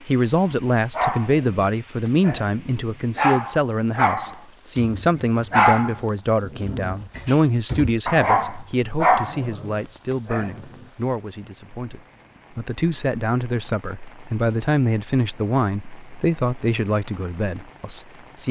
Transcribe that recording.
He resolved at last to convey the body for the meantime into a concealed cellar in the house, seeing something must be done before his daughter came down. Knowing his studious habits, he had hoped to see his light still burning, nor was he disappointed. But the two sat down to their supper, and by the time they had finished the wine, they thought they should like to go to bed.